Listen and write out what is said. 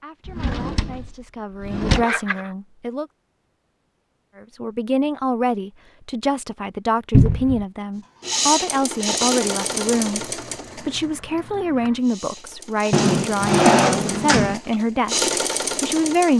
After my last night's discovery in the dressing room, it looked like nerves were beginning already to justify the doctor's opinion of them. All but Elsie had already left the room, but she was carefully arranging the books, writing, drawing, etc. in her desk, and she was very